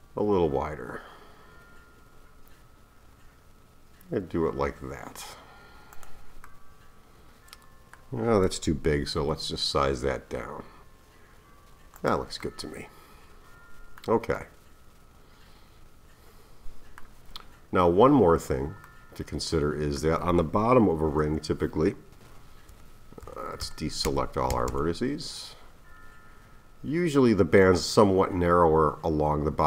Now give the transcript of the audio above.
a little wider. I'd do it like that. Oh, that's too big, so let's just size that down. That looks good to me. Okay. Now, one more thing to consider is that on the bottom of a ring, typically, let's deselect all our vertices. Usually the band's somewhat narrower along the bottom.